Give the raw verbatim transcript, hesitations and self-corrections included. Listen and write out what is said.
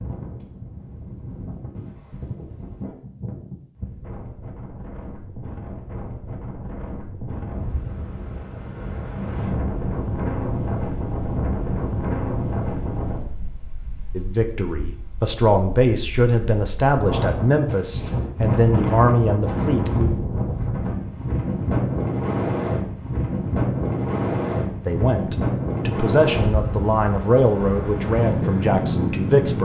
Victory. A strong base should have been established at Memphis, and then the army and the fleet they went to possession of the line of railroad which ran from Jackson to Vicksburg.